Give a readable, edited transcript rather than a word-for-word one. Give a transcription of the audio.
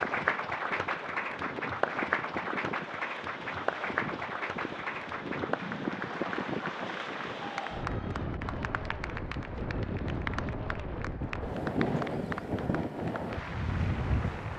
(no speech)